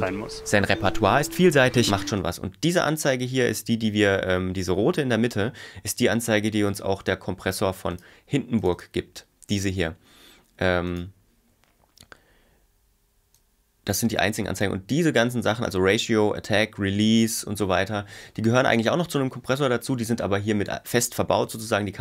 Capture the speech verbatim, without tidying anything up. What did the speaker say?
sein muss. Sein Repertoire ist vielseitig, macht schon was. Und diese Anzeige hier ist die, die wir, ähm, diese rote in der Mitte, ist die Anzeige, die uns auch der Kompressor von Hindenburg gibt. Diese hier. Ähm, Das sind die einzigen Anzeigen. Und diese ganzen Sachen, also Ratio, Attack, Release und so weiter, die gehören eigentlich auch noch zu einem Kompressor dazu. Die sind aber hier mit fest verbaut sozusagen. Die